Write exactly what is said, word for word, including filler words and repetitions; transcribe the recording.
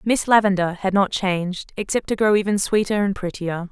Miss Lavender had not changed, except to grow even sweeter and prettier.